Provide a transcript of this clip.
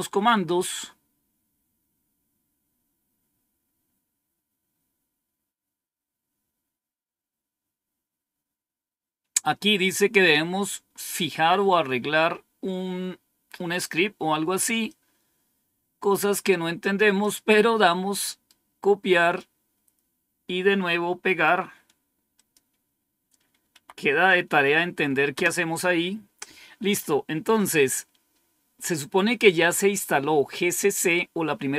los comandos aquí dice que debemos fijar o arreglar un script o algo así, cosas que no entendemos, pero damos copiar y de nuevo pegar. Queda de tarea entender qué hacemos ahí. Listo, entonces se supone que ya se instaló GCC o la primera